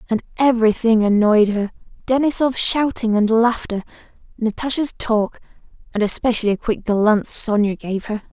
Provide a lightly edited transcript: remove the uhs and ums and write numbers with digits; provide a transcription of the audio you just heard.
and everything annoyed her. Denisov's shouting and laughter, Natasha's talk, and especially a quick glance Sonia gave her.